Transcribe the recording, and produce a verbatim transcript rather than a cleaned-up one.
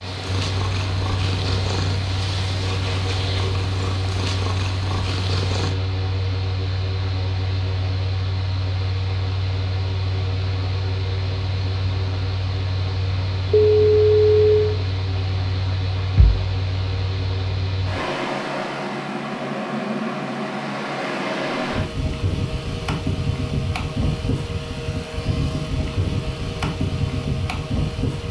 (no speech)